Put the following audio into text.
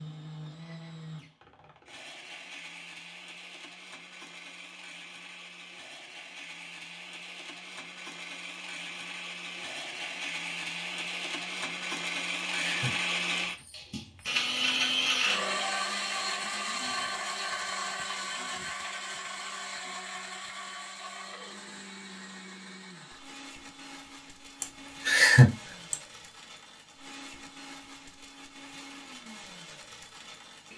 (no speech)